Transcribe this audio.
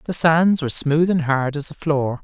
The sands were smooth and hard as a floor.